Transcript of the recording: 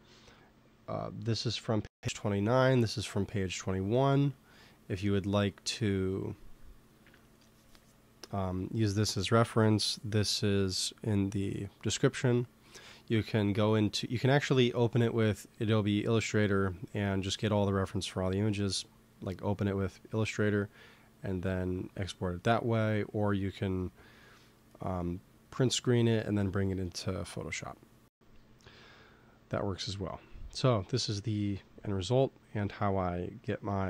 This is from page 29. This is from page 21. If you would like to use this as reference, this is in the description. You can actually open it with Adobe Illustrator and just get all the reference for all the images, like open it with Illustrator and then export it that way, or you can print screen it and then bring it into Photoshop. That works as well. So this is the end result and how I get my